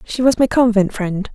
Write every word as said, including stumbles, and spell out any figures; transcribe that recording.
She was my convent friend.